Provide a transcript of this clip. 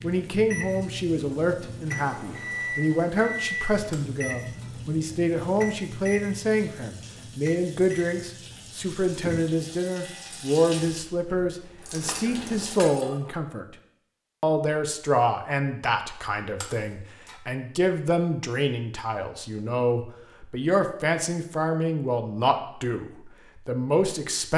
When he came home, she was alert and happy. When he went out, she pressed him to go. When he stayed at home, she played and sang for him, made him good drinks, superintended his dinner, warmed his slippers, and steeped his soul in comfort. All their straw and that kind of thing, and give them draining tiles, you know. But your fancy farming will not do. The most expensive